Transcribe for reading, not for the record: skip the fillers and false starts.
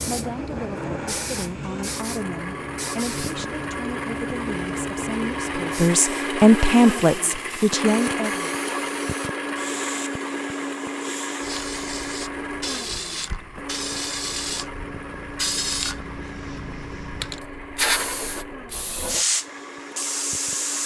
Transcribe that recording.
Madame de Villefort was sitting on an ottoman and impatiently turning over the leaves of some newspapers and pamphlets which young Edward...